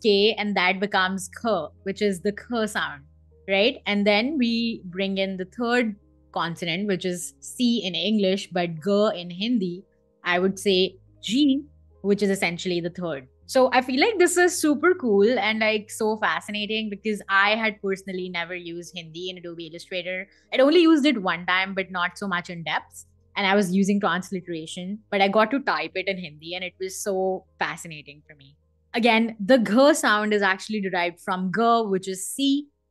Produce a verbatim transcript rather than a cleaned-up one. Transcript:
K and that becomes K, which is the K sound, right? And then we bring in the third consonant, which is C in English, but G in Hindi. I would say G, which is essentially the third. So I feel like this is super cool and like so fascinating because I had personally never used Hindi in Adobe Illustrator. I'd only used it one time, but not so much in depth. And I was using transliteration, but I got to type it in Hindi and it was so fascinating for me. Again, the G sound is actually derived from G, which is C,